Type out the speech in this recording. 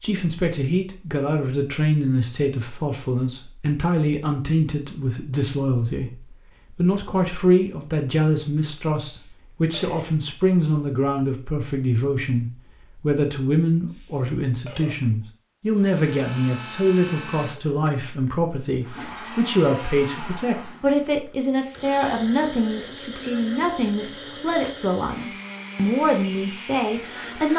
Chief Inspector Heat got out of the train in a state of thoughtfulness, entirely untainted with disloyalty, but not quite free of that jealous mistrust which so often springs on the ground of perfect devotion, whether to women or to institutions. You'll never get me at so little cost to life and property, which you are paid to protect. But if it is an affair of nothings succeeding nothings, let it flow on. More than we say, and